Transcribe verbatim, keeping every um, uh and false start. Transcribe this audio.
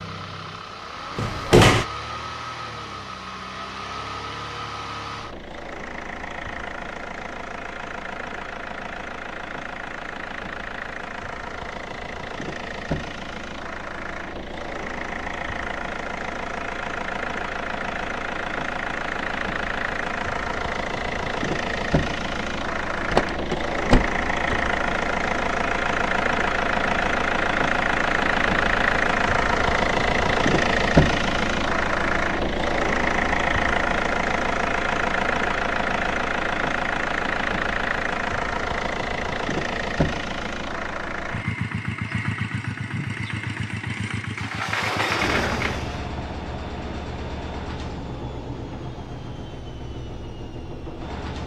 (no speech)